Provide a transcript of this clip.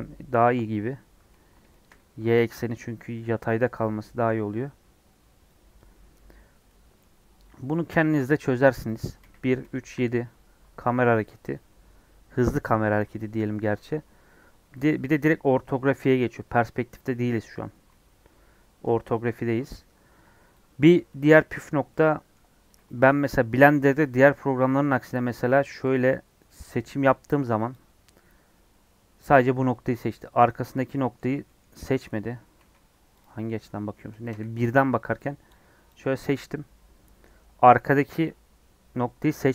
daha iyi gibi. Y ekseni çünkü yatayda kalması daha iyi oluyor. Bunu kendiniz de çözersiniz. 1, 3, 7 kamera hareketi. Hızlı kamera hareketi diyelim gerçi. Bir de direkt ortografiye geçiyor. Perspektifte değiliz şu an. Ortografideyiz. Bir diğer püf nokta, ben mesela Blender'de diğer programların aksine mesela şöyle seçim yaptığım zaman sadece bu noktayı seçti. Arkasındaki noktayı seçmedi. Hangi açıdan bakıyorum? Neyse, birden bakarken şöyle seçtim. Arkadaki noktayı